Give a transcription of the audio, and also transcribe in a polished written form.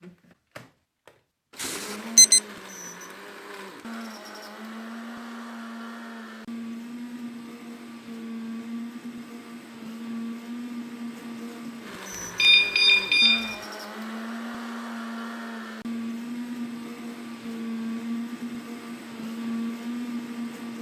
(no speech)